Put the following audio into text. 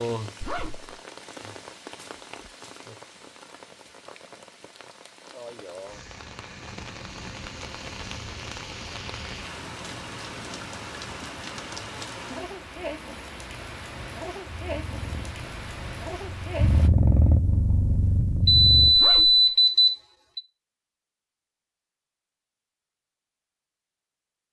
(no speech)